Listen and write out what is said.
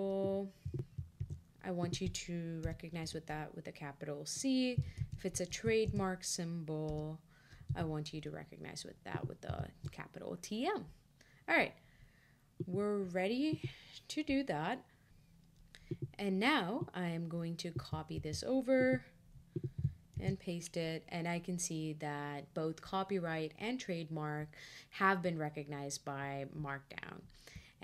I want you to recognize with that with a capital C. If it's a trademark symbol, I want you to recognize with that with the capital TM. All right, we're ready to do that. And now I am going to copy this over and paste it, and I can see that both copyright and trademark have been recognized by Markdown.